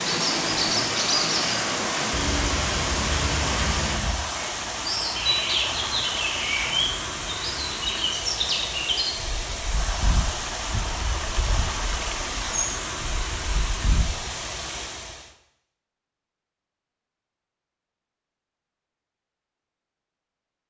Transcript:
(no speech)